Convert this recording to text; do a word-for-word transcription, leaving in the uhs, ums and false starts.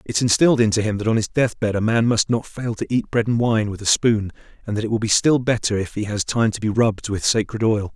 It's instilled into him that on his deathbed a man must not fail to eat bread and wine with a spoon, and that it will be still better if he has time to be rubbed with sacred oil.